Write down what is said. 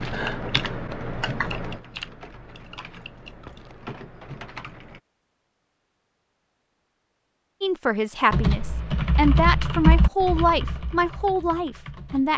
For his happiness, and that for my whole life, and that